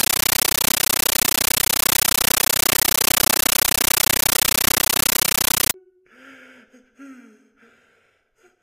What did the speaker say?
(no speech)